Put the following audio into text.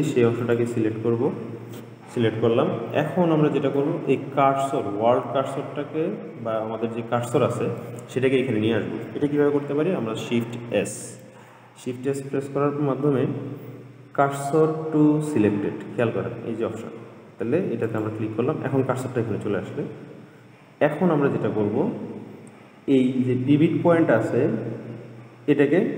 সেই অংশটাকে সিলেক্ট করব, সিলেক্ট করলাম। এখন আমরা যেটা করব, এই কার্সর, ওয়ার্ল্ড কার্সরটাকে বা আমাদের যে কার্সর আছে সেটাকে এখানে নিয়ে আসবো। এটা কীভাবে করতে পারি, আমরা শিফট এস প্রেস করার মাধ্যমে কার্সর টু সিলেক্টেড, খেয়াল করেন এই যে অপশন, তাহলে এটাতে আমরা ক্লিক করলাম। এখন কার্সরটা এখানে চলে আসলে এখন আমরা যেটা করব, এই যে পিভিট পয়েন্ট আছে এটাকে